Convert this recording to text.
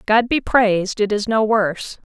God be praised, it is no worse.